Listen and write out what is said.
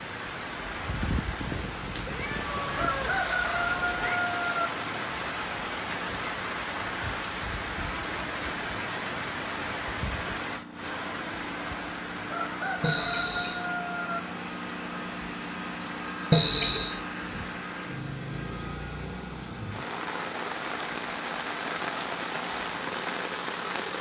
(no speech)